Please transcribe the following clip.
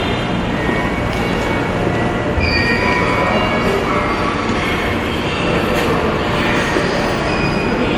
(no speech)